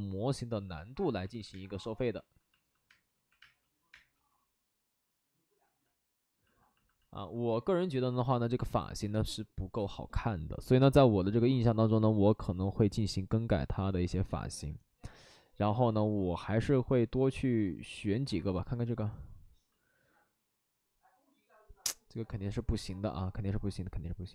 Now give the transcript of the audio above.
模型的难度来进行一个收费的。我个人觉得的话呢，这个发型呢是不够好看的，所以呢，在我的这个印象当中呢，我可能会进行更改它的一些发型。然后呢，我还是会多去选几个吧，看看这个肯定是不行的啊，肯定是不行的，肯定是不行。